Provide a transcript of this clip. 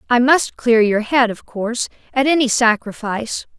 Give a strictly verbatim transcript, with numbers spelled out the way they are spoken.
I must clear your head, of course, at any sacrifice.